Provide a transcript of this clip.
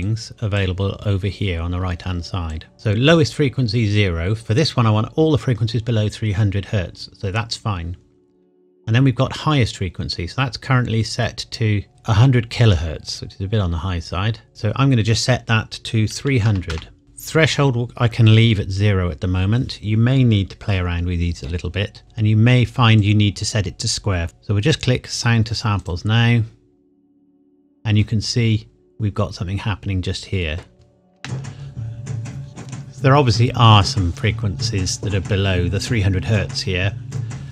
available over here on the right hand side. So lowest frequency 0. For this one I want all the frequencies below 300 Hz, so that's fine. And then we've got highest frequency, so that's currently set to 100 kHz, which is a bit on the high side. So I'm going to just set that to 300. Threshold I can leave at 0 at the moment. You may need to play around with these a little bit, and you may find you need to set it to square. So we'll just click sound to samples now, and you can see we've got something happening just here. There obviously are some frequencies that are below the 300 Hz here,